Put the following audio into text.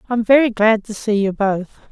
I'm very glad to see you both.